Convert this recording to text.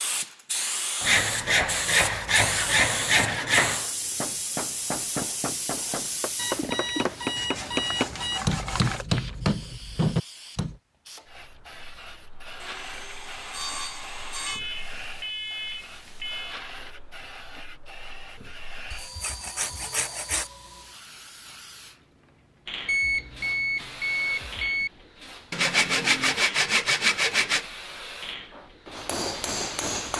(no speech)